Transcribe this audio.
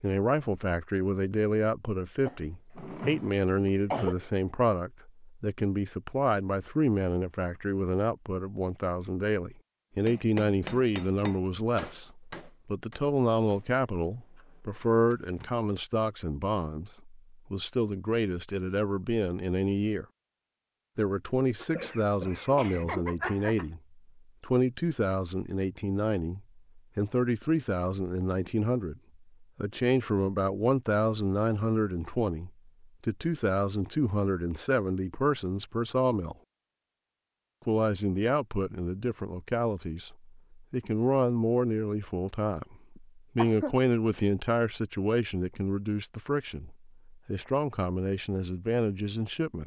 In a rifle factory with a daily output of 50, 8 men are needed for the same product that can be supplied by 3 men in a factory with an output of 1,000 daily. In 1893, the number was less, but the total nominal capital, preferred and common stocks and bonds, was still the greatest it had ever been in any year. There were 26,000 sawmills in 1880, 22,000 in 1890, and 33,000 in 1900, a change from about 1,920 to 2,270 persons per sawmill. Equalizing the output in the different localities, it can run more nearly full-time. Being acquainted with the entire situation, it can reduce the friction. A strong combination has advantages in shipment.